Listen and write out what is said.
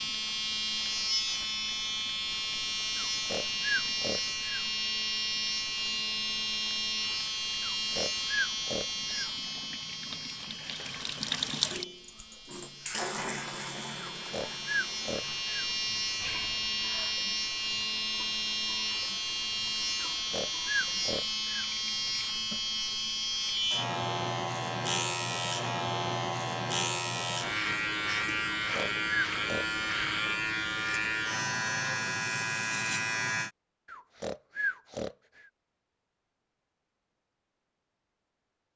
(no speech)